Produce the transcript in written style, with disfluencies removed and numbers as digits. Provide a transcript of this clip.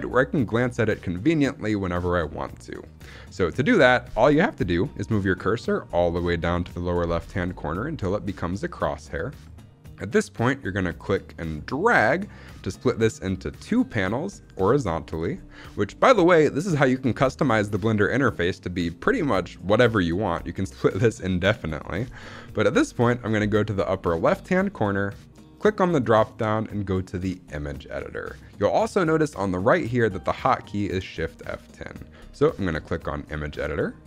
where I can glance at it conveniently whenever I want to. So to do that, all you have to do is move your cursor all the way down to the lower left-hand corner until it becomes a crosshair. At this point, you're going to click and drag to split this into 2 panels horizontally, which, by the way, this is how you can customize the Blender interface to be pretty much whatever you want. You can split this indefinitely. But at this point, I'm going to go to the upper left-hand corner, click on the drop down and go to the image editor. You'll also notice on the right here that the hotkey is Shift F10. So I'm going to click on image editor,